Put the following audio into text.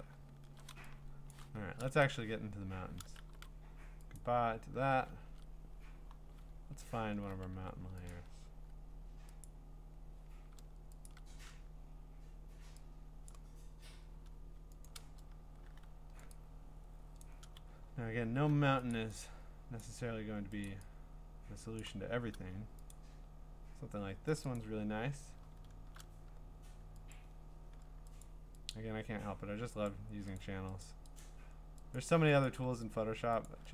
Alright, let's actually get into the mountains. Goodbye to that. Let's find one of our mountain layers. Now again, no mountain is necessarily going to be the solution to everything. Something like this one's really nice. Again, I can't help it. I just love using channels. There's so many other tools in Photoshop.